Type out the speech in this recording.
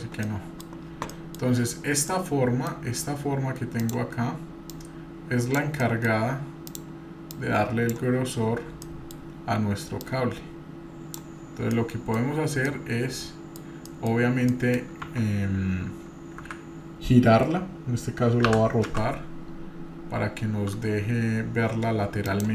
así que no. Entonces esta forma que tengo acá es la encargada de darle el grosor a nuestro cable. Entonces lo que podemos hacer es obviamente girarla. En este caso la voy a rotar para que nos deje verla lateralmente.